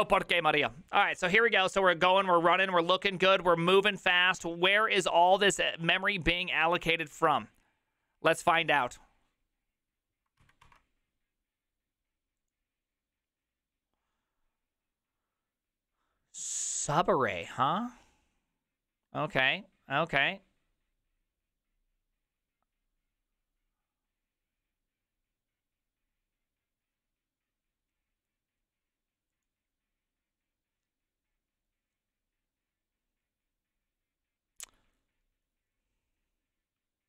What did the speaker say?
Porque Maria. All right, so here we go. So we're going, we're running, we're looking good, we're moving fast. Where is all this memory being allocated from? Let's find out. Subarray, huh? Okay, okay.